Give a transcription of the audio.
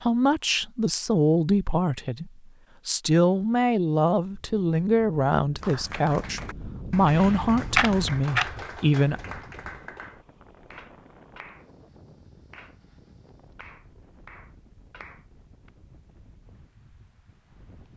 how much the soul departed still may love to linger round this couch. My own heart tells me, even